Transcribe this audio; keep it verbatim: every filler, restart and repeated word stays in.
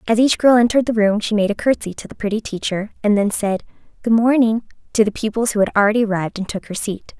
As each girl entered the room, she made a curtsy to the pretty teacher and then said, "Good morning," to the pupils who had already arrived and took her seat.